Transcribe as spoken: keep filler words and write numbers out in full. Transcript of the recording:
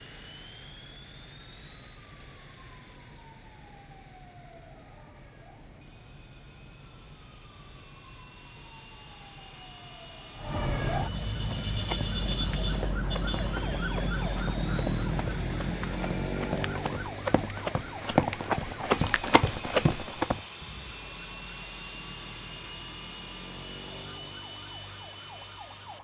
(no speech)